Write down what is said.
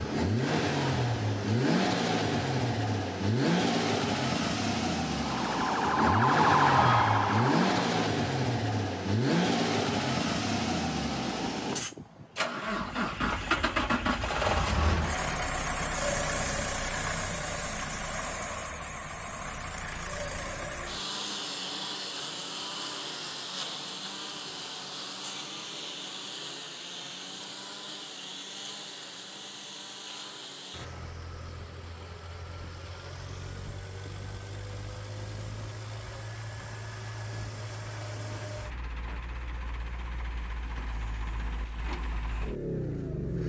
(no speech)